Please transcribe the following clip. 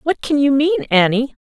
What can you mean, Annie?